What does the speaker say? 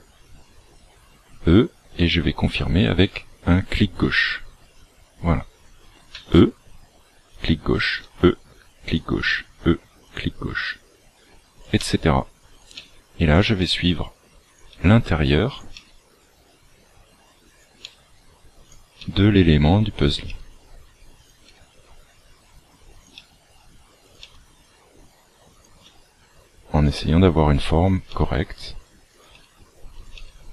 E, et je vais confirmer avec un clic gauche. Voilà. E, clic gauche, E, clic gauche, E, clic gauche, etc. Et là, je vais suivre l'intérieur de l'élément du puzzle. En essayant d'avoir une forme correcte.